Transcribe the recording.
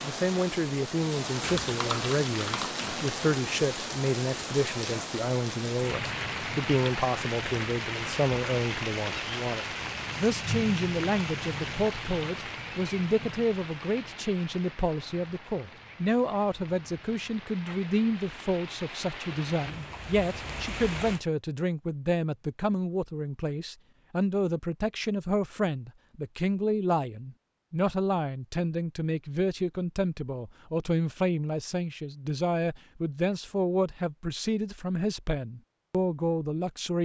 The same winter the Athenians in Sicily and the Rhegians, with 30 ships, made an expedition against the islands in Aeolus, it being impossible to invade them in summer owing to the want of water. This change in the language of the court poet was indicative of a great change in the policy of the court. No art of execution could redeem the faults of such a design, yet she could venture to drink with them at the common watering place, under the protection of her friend, the kingly lion. Not a lion tending to make virtue contemptible or to inflame licentious desire would thenceforward have proceeded from his pen. Forego the luxury